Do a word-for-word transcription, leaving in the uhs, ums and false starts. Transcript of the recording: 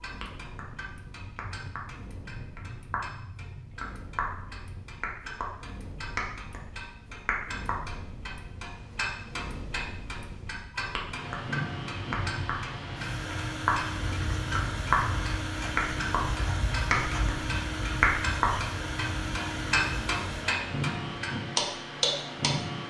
(no speech)